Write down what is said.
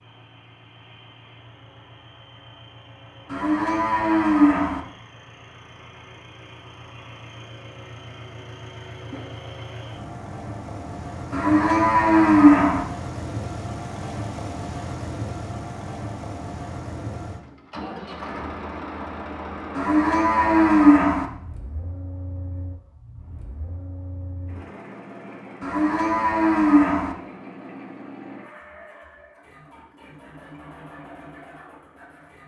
(no speech)